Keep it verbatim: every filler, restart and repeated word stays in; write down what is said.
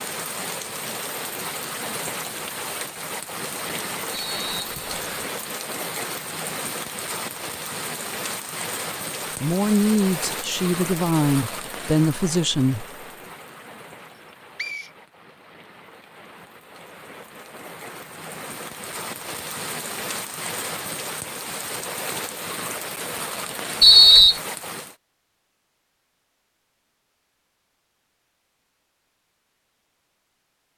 More needs she the divine than the physician.